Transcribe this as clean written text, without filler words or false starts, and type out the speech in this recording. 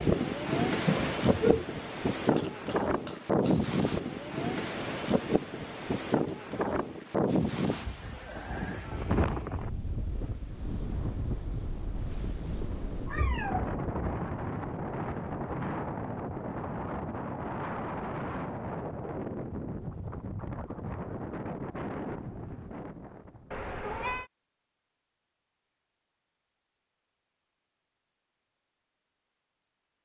(no speech)